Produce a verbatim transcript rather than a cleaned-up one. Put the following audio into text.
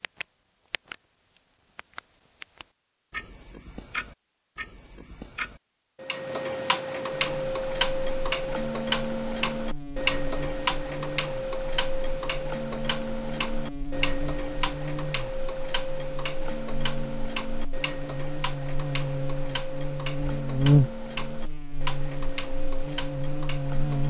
Mm.